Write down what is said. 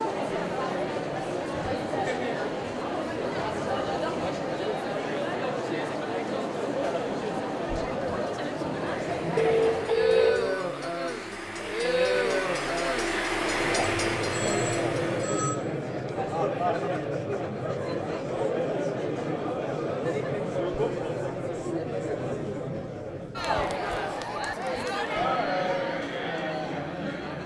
(no speech)